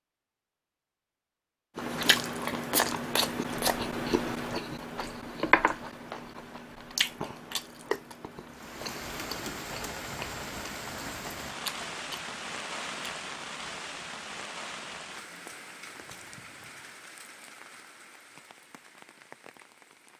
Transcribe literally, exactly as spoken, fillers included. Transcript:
(no speech)